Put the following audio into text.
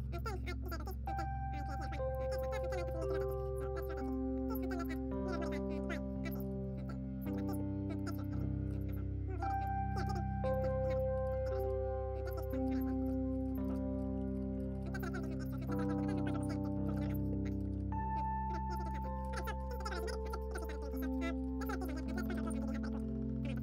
(no speech)